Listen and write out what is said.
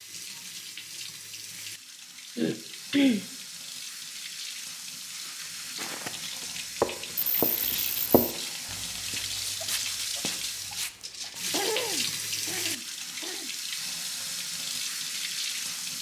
(no speech)